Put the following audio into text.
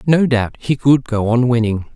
No doubt he could go on winning.